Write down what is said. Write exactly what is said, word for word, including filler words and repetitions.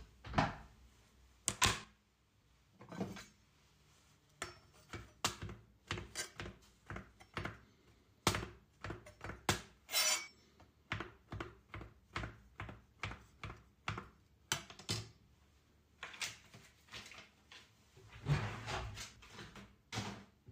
(no speech)